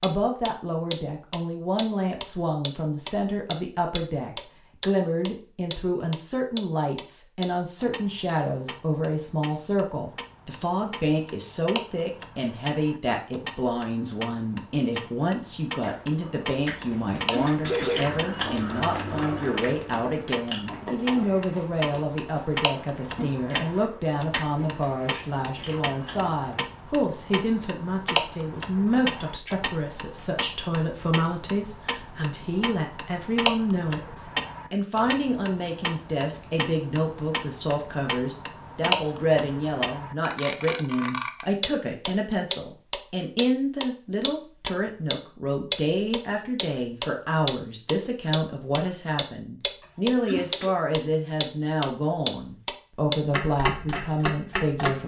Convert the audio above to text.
Above that lower deck only one lamp swung from the centre of the upper deck, glimmered in through uncertain lights and uncertain shadows over a small circle. The fog bank is so thick and heavy that it blinds one, and if once you got into the bank you might wander forever and not find your way out again. He leaned over the rail of the upper deck of the steamer and looked down upon the barge lashed alongside. Of course, His Infant Majesty was most obstreperous at such toilet formalities, and he let everyone know it. And finding on Makin's desk a big notebook with soft covers, dappled red and yellow, not yet written in, I took it and a pencil, and in the little turret nook wrote day after day for hours this account of what has happened, nearly as far as it has now gone. Over the black recumbent figure